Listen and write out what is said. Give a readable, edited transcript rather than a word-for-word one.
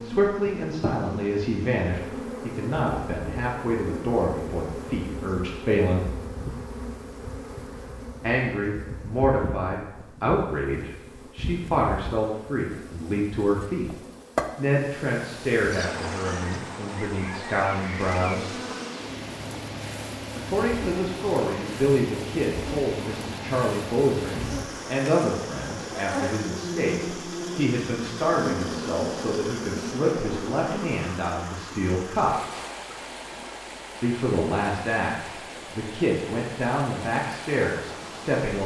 Swiftly and silently as he vanished, he could not have been halfway to the door before the thief urged Phelan. Angry, mortified, outraged, she fought herself free and leaped to her feet. Ned Trent stared after her from beneath scowling brows. According to the story Billy the Kid told Mrs. Charlie Bowdring and other friends after his escape, he had been starving himself so that he could slip his left hand out of the steel cup. Before the last act, the Kid went down the back stairs, stepping